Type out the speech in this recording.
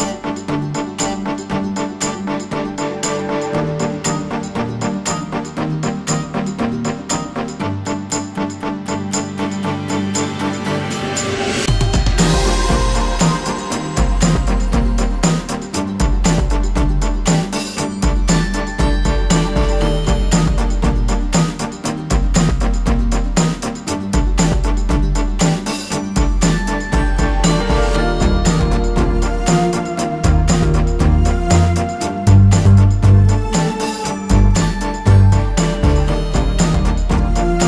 (no speech)